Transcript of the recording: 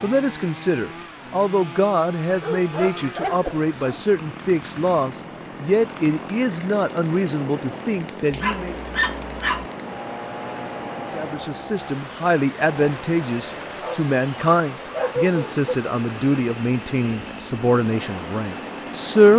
But let us consider, although God has made nature to operate by certain fixed laws, yet it is not unreasonable to think that He may establish a system highly advantageous to mankind. Again insisted on the duty of maintaining subordination of rank. Sir,